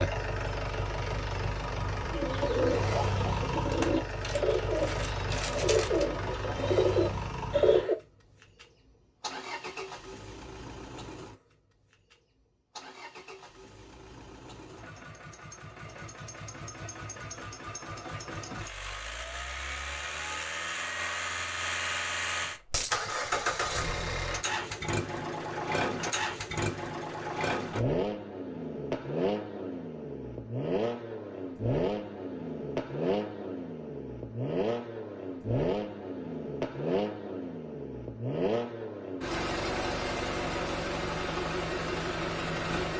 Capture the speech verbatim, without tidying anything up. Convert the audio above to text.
(no speech)